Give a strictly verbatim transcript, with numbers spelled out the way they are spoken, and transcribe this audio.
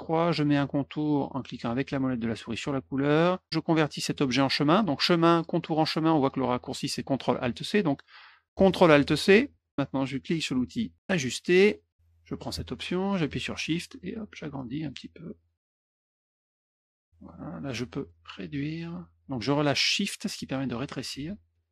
croix, je mets un contour en cliquant avec la molette de la souris sur la couleur. Je convertis cet objet en chemin. Donc chemin, contour en chemin, on voit que le raccourci c'est contrôle alt C. Donc contrôle alt C. Maintenant je clique sur l'outil ajuster. Je prends cette option, j'appuie sur Shift et hop, j'agrandis un petit peu. Voilà, là je peux réduire. Donc je relâche Shift, ce qui permet de rétrécir.